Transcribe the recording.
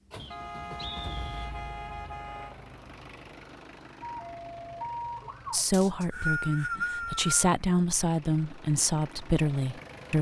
So heartbroken that she sat down beside them and sobbed bitterly.